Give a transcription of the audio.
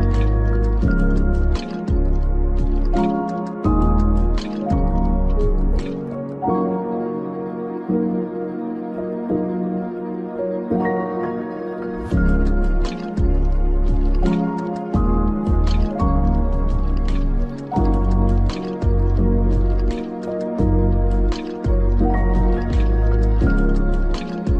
(no speech)